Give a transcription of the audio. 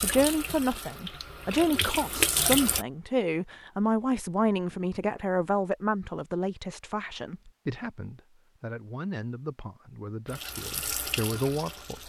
A journey for nothing. A journey costs something, too, and my wife's whining for me to get her a velvet mantle of the latest fashion. It happened that at one end of the pond where the ducks lived, there was a waterfall.